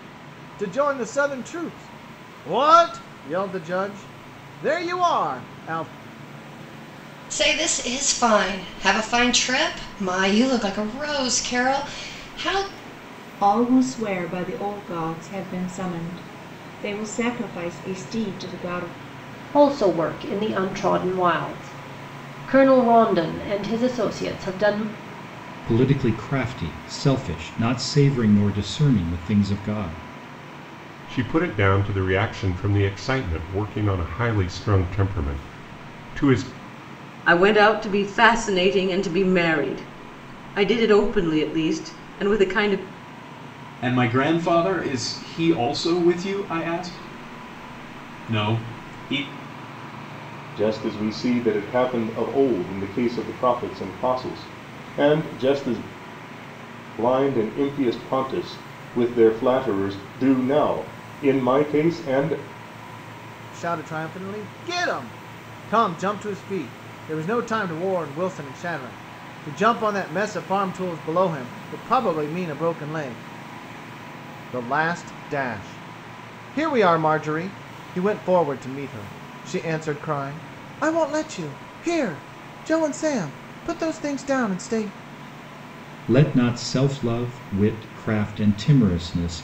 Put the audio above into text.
to join the Southern troops. What? Yelled the judge. There you are, Alf. Say, this is fine. Have a fine trip? My, you look like a rose, Carol. How... All who swear by the old gods have been summoned. They will sacrifice a steed to the god of... Also work in the untrodden wilds. Colonel Rondon and his associates have done... Politically crafty, selfish, not savoring nor discerning the things of God. She put it down to the reaction from the excitement working on a highly strung temperament. To his... I went out to be fascinating and to be married. I did it openly, at least, and with a kind of... And my grandfather, is he also with you, I asked? No, he... Just as we see that it happened of old in the case of the prophets and apostles, and just as blind and impious Pontus with their flatterers do now, in my case and... Shouted triumphantly, get him! Tom jumped to his feet. There was no time to warn Wilson and Shadrach. To jump on that mess of farm tools below him would probably mean a broken leg. The last dash. Here we are, Marjorie. He went forward to meet her. She answered, crying, I won't let you. Here, Joe and Sam, put those things down and stay. Let not self-love, wit, craft, and timorousness